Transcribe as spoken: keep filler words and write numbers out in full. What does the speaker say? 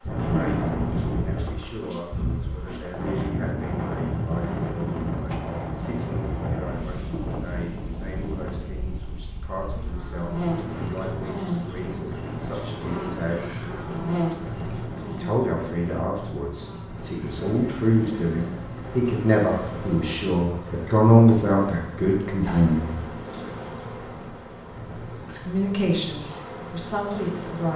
Right. And to be sure afterwards whether there really had been rape by sitting with her own most of the day, saying all those things which the part of himself would likely to read such details. He told Elfrida afterwards that it was all True's doing. He could never, he was sure, have gone on without that good companion. Excommunication for some weeks of life.